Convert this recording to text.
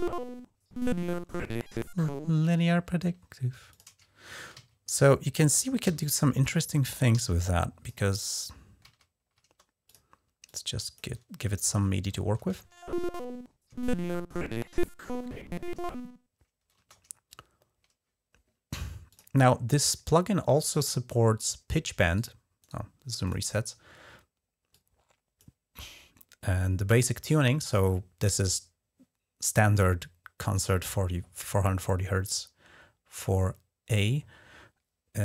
Linear predictive. So you can see we can do some interesting things with that, because let's just give it some MIDI to work with. Linear predictive coding. Now this plugin also supports pitch bend. Oh, the zoom resets. And the basic tuning. So this is standard concert 440 Hertz for A.